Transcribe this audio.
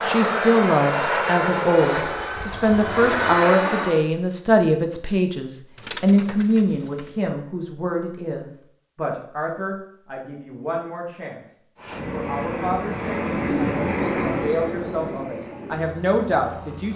She still loved, as of old, to spend the first hour of the day in the study of its pages, and in communion with Him whose word it is. "But, Arthur, I give you one more chance. For our father's sake, I hope you will avail yourself of it. I have no doubt that you